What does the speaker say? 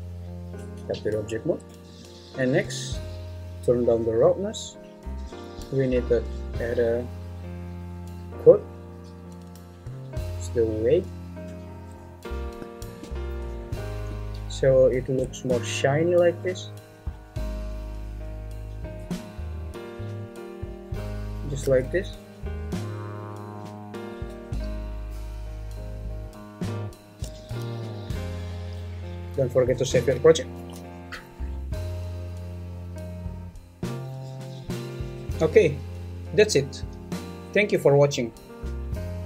Tap the object mode. And next, turn down the roughness. We need to add a code. It's the weight, so it looks more shiny like this. Just like this. Don't forget to save your project. Okay, that's it. Thank you for watching.